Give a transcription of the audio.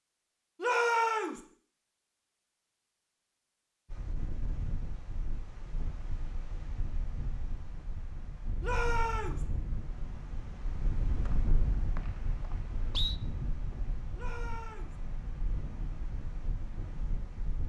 Loose! Loose!